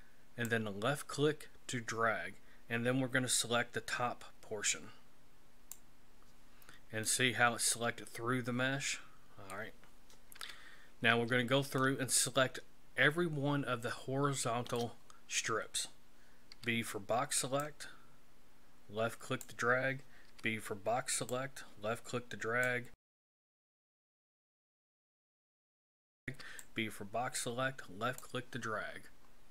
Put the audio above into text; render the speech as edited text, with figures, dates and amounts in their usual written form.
and then left click to drag, and then we're going to select the top portion and see how it's selected through the mesh. Alright, now we're going to go through and select every one of the horizontal strips. B for box select, left click to drag, B for box select, left click to drag, B for box select, left click to drag.